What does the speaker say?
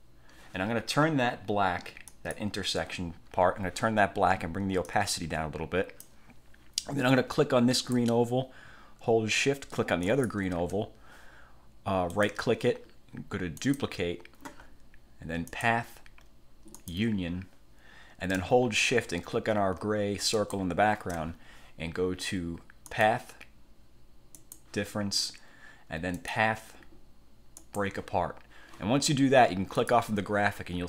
And I'm going to turn that black, that intersection part, I'm going to turn that black and bring the opacity down a little bit. And then I'm going to click on this green oval, hold shift, click on the other green oval, right click it, go to duplicate, and then path, union, and then hold shift and click on our gray circle in the background and go to path, difference, and then path, break apart. And once you do that, you can click off of the graphic and you'll